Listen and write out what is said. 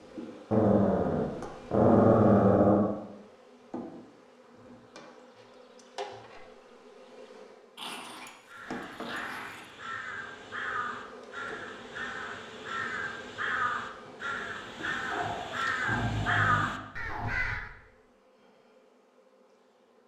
(no speech)